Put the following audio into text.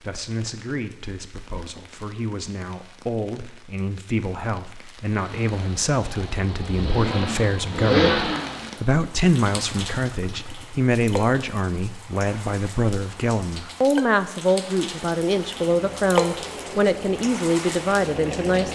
Festinus agreed to this proposal, for he was now old and in feeble health, and not able himself to attend to the important affairs of government. About 10 miles from Carthage, he met a large army led by the brother of Gelimer. A whole mass of old roots about an inch below the crown, when it can easily be divided into nice